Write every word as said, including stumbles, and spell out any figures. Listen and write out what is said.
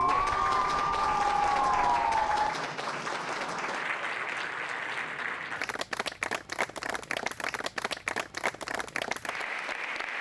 (no speech)